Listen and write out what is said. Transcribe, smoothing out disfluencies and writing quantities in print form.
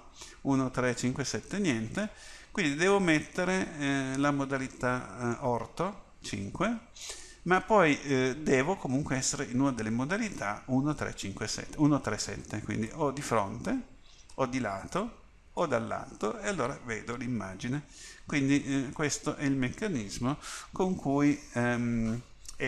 1, 3, 5, 7, niente. Quindi devo mettere la modalità orto, 5, ma poi devo comunque essere in una delle modalità 1, 3, 5, 7, 1, 3, 7, quindi o di fronte, o di lato, o dall'alto, e allora vedo l'immagine. Quindi questo è il meccanismo con cui